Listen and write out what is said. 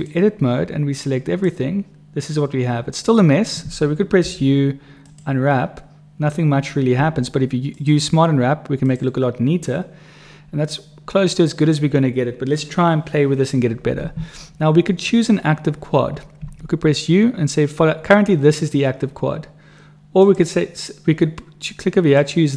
edit mode and we select everything, this is what we have. It's still a mess, so we could press U, unwrap, nothing much really happens, but if you use Smart Unwrap, we can make it look a lot neater, and that's close to as good as we're going to get it, but let's try and play with this and get it better. Now we could choose an active quad. We could press U and say follow. Currently this is the active quad, or we could say, we could click over here, choose